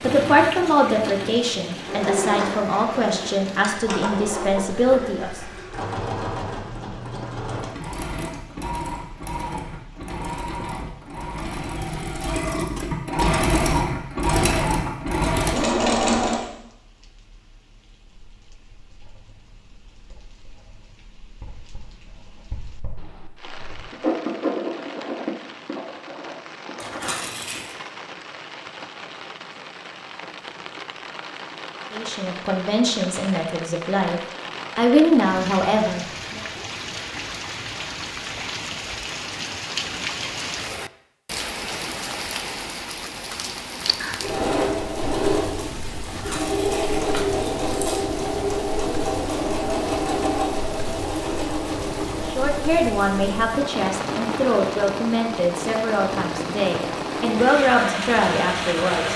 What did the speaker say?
But apart from all defecation, and aside from all question as to the indispensability of of conventions and methods of life, I will now, however, short-haired one may have the chest and throat well cemented several times a day, and well rubbed dry afterwards.